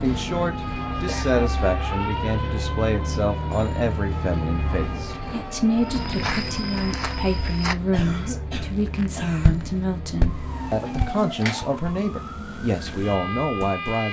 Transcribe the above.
In short, dissatisfaction began to display itself on every feminine face. It needed the pretty young Paper in the rooms to reconcile them to Milton. That of the conscience of her neighbour. Yes, we all know why Bribe